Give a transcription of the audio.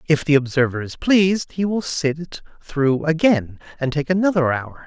If the observer is pleased, he will sit it through again and take another hour.